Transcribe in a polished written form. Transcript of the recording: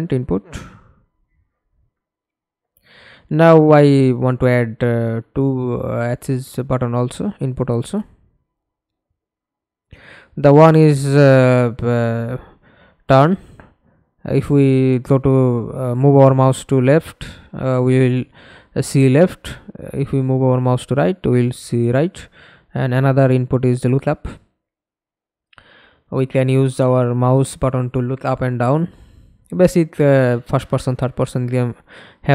input. Now I want to add 2 axis button also, input also. The one is turn. If we go to move our mouse to left, we will see left. If we move our mouse to right, we will see right. And another input is the look up. We can use our mouse button to look up and down. Basic first person, third person game have